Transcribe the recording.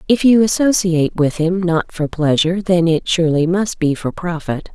If you associate with him not for pleasure, then it surely must be for profit.